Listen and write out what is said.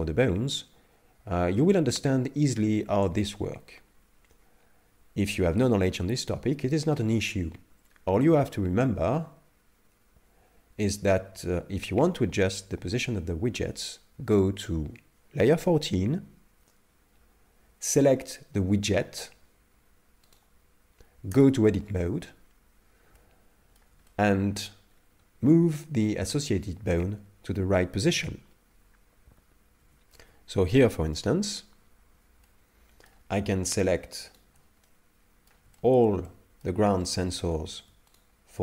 the bones, you will understand easily how this works. If you have no knowledge on this topic, it is not an issue. All you have to remember is that if you want to adjust the position of the widgets, go to Layer 14, select the widget, go to Edit Mode, and move the associated bone to the right position. So here, for instance, I can select all the ground sensors